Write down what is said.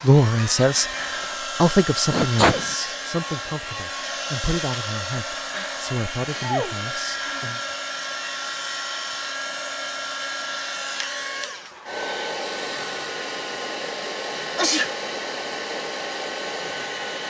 Laura says, I'll think of something else, something comfortable, and put it out of my head. So I thought of the new house, and